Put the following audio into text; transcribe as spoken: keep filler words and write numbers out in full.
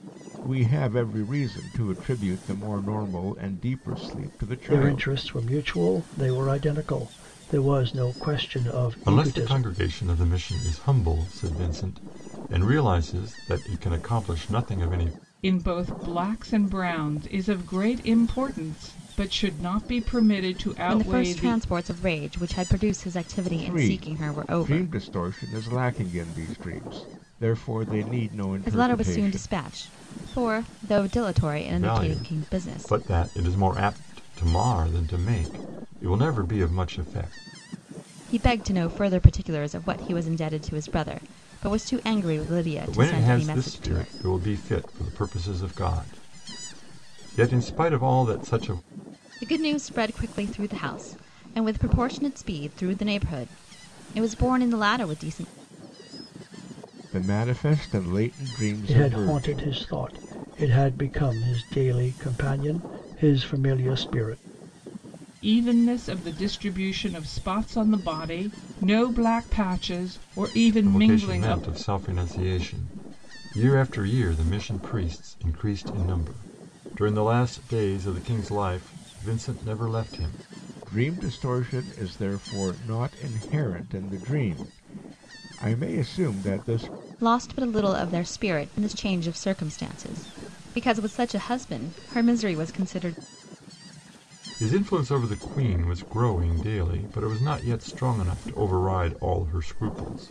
We have every reason to attribute the more normal and deeper sleep to the child. Their interests were mutual. They were identical. There was no question of Unless egotism. The congregation of the mission is humble, said Vincent, and realizes that it can accomplish nothing of any in both blacks and browns is of great importance, but should not be permitted to outweigh when the first the transports of rage which had produced his activity in Three. seeking her were over. Dream distortion is lacking in these dreams. Therefore, they need no interpretation. His letter was soon dispatched, for, though dilatory in undertaking business, but that it is more apt to mar than to make, it will never be of much effect. He begged to know further particulars of what he was indebted to his brother, but was too angry with Lydia but to send any message to her. When it has this spirit, it will be fit for the purposes of God. Yet in spite of all that such a... The good news spread quickly through the house, and with proportionate speed through the neighborhood. It was borne in the latter with decent... The manifest and latent dreams It had haunted his thought. It had become his daily companion, his familiar spirit. Evenness of the distribution of spots on the body, no black patches, or even mingling of... of self-renunciation. Year after year, the mission priests increased in number. During the last days of the king's life, Vincent never left him. Dream distortion is therefore not inherent in the dream. I may assume that this... lost but a little of their spirit in this change of circumstances, because with such a husband, her misery was considered... His influence over the queen was growing daily, but it was not yet strong enough to override all her scruples.